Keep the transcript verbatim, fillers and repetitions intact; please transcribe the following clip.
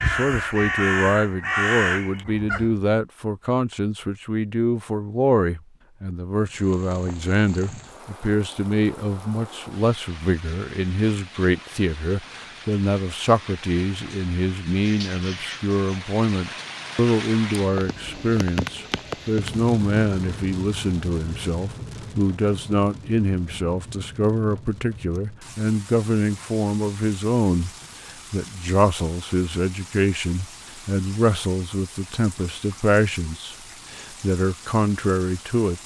The shortest way to arrive at glory would be to do that for conscience which we do for glory. And the virtue of Alexander appears to me of much less vigor in his great theatre than that of Socrates in his mean and obscure employment. Little into our experience, there's no man, if he listen to himself, who does not in himself discover a particular and governing form of his own that jostles his education and wrestles with the tempest of passions that are contrary to it.